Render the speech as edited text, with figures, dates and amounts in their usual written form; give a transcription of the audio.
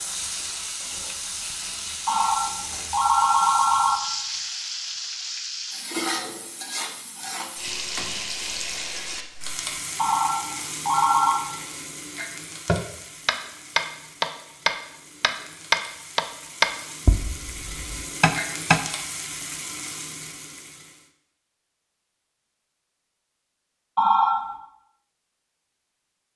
(no speech)